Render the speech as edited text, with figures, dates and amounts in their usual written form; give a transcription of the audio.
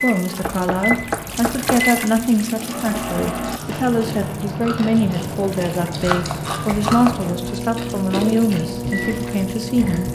Well, Mr. Carlyle, I could get at nothing satisfactory. The fellow said that his great many had called there that day, for his master was just up from a long illness, and people came to see him.